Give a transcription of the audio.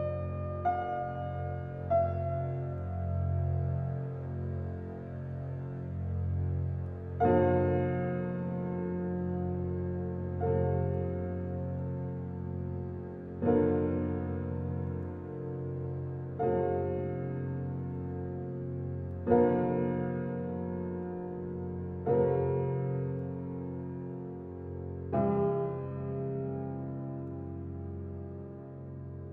(no speech)